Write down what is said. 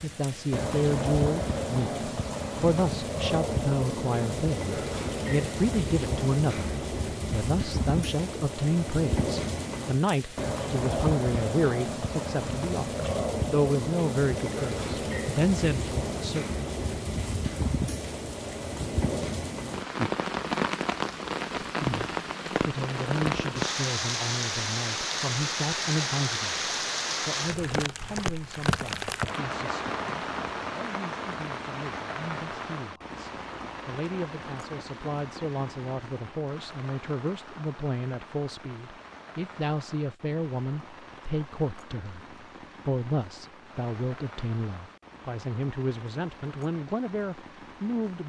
If thou see a fair jewel, weep. For thus shalt thou acquire fame, yet freely give it to another, for thus thou shalt obtain praise. The knight, who was hungry and weary, accepted the offer, though with no very good grace. Then said the servant, "It only that any should bestow him honourable knight, from his thought unadvisedly, for either he is humbling some pride, or sister, or he is eating for labour, and gets to realize." The lady of the castle supplied Sir Launcelot with a horse, and they traversed the plain at full speed. If thou see a fair woman, pay court to her, for thus thou wilt obtain love. Placing him to his resentment, when Guinevere, moved